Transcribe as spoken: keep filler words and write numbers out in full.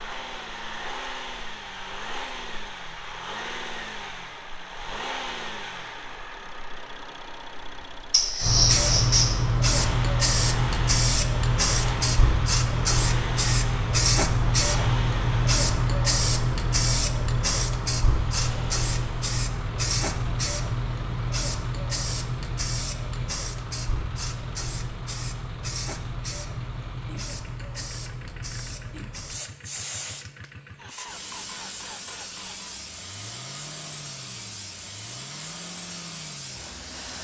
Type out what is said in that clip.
(no speech)